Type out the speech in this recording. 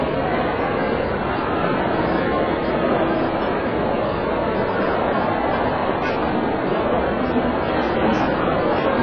(no speech)